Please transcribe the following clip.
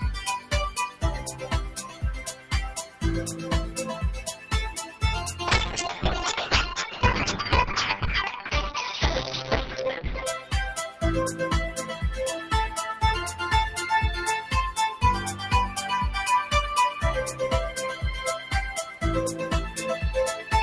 (no speech)